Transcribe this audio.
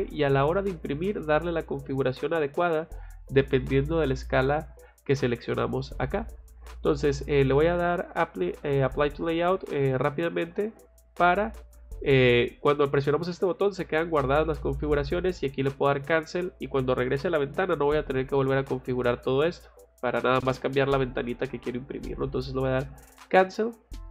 y a la hora de imprimir darle la configuración adecuada dependiendo de la escala que seleccionamos acá. Entonces le voy a dar Apply to Layout rápidamente para cuando presionamos este botón se quedan guardadas las configuraciones, y aquí le puedo dar Cancel, y cuando regrese a la ventana no voy a tener que volver a configurar todo esto para nada más cambiar la ventanita que quiero imprimir, ¿no? Entonces le voy a dar Cancel